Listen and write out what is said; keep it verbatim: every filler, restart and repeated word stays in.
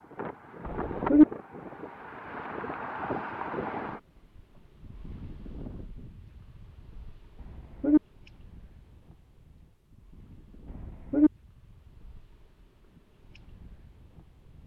(no speech)